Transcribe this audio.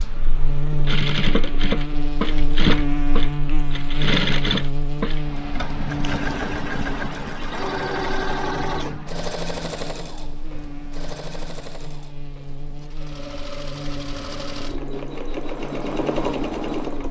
(no speech)